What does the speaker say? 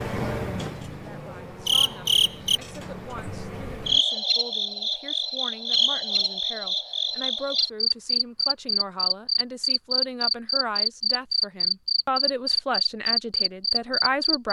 That line was strong enough, except that once, through the peace enfolding me, pierced warning that Martin was in peril, and I broke through to see him clutching Norhala, and to see floating up in her eyes death for him. I saw that it was flushed and agitated, that her eyes were bright,